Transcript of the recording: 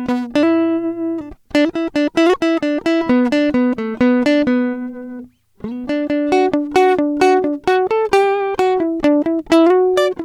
(no speech)